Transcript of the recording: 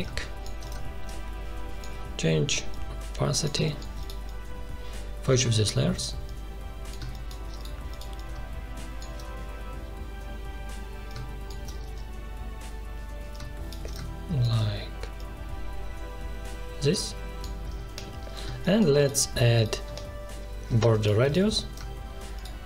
change opacity for each of these layers. Like this. And let's add border radius